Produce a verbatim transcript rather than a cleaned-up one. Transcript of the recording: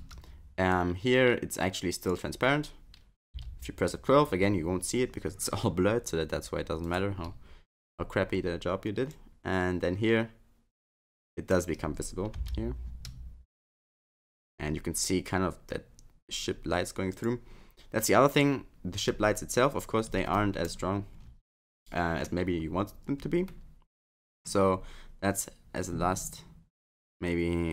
Um, here it's actually still transparent. If you press F twelve, again, you won't see it because it's all blurred, so that that's why it doesn't matter how, how crappy the job you did. And then here, it does become visible here. And you can see kind of that ship lights going through. That's the other thing, the ship lights itself, of course, they aren't as strong uh, as maybe you want them to be. So that's as a last maybe